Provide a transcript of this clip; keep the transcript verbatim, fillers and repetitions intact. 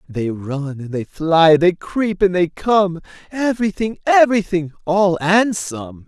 They run and they fly, they creep and they come, everything, everything, all and some.